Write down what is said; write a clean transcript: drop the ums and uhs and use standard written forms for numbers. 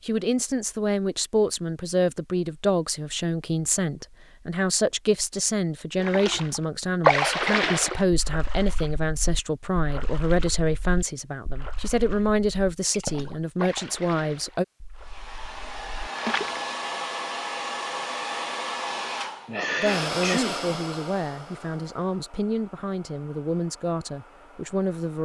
He would instance the way in which sportsmen preserve the breed of dogs who have shown keen scent, and how such gifts descend for generations amongst animals who cannot be supposed to have anything of ancestral pride or hereditary fancies about them. She said it reminded her of the city and of merchants' wives. Then, almost before he was aware, he found his arms pinioned behind him with a woman's garter, which one of the